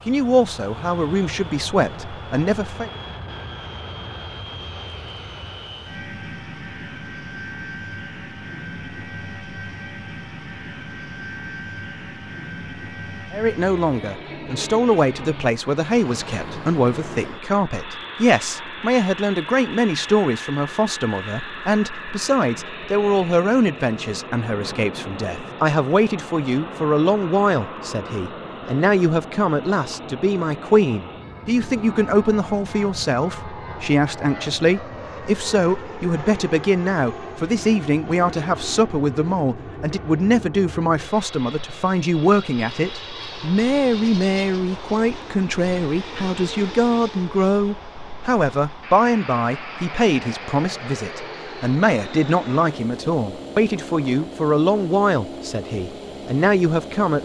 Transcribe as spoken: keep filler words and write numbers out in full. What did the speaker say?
He knew also how a room should be swept and never failed. It no longer, and stole away to the place where the hay was kept and wove a thick carpet. Yes, Maya had learned a great many stories from her foster mother, and, besides, there were all her own adventures and her escapes from death. "I have waited for you for a long while," said he, "and now you have come at last to be my queen." "Do you think you can open the hole for yourself?" she asked anxiously. "If so, you had better begin now, for this evening we are to have supper with the mole, and it would never do for my foster mother to find you working at it." "Mary, Mary, quite contrary, how does your garden grow?" However, by and by, he paid his promised visit, and Maya did not like him at all. "Waited for you for a long while," said he, "and now you have come at